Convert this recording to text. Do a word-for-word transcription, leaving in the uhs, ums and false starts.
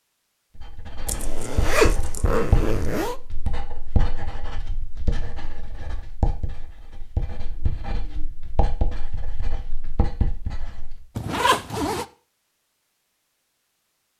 (no speech)